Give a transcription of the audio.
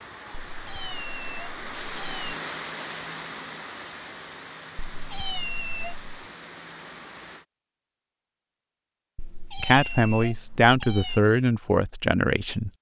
Cat families down to the 3rd and 4th generation.